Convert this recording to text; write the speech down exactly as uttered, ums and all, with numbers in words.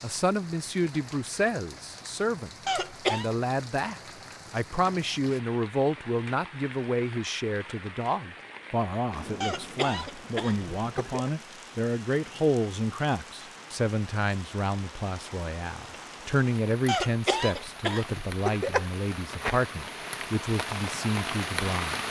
a son of Monsieur de Broussel's servant, and a lad that. I promise you in the revolt will not give away his share to the dog. Far off it looks flat, but when you walk upon it, there are great holes and cracks. Seven times round the Place Royale, turning at every ten steps to look at the light in the lady's apartment, which was to be seen through the blind.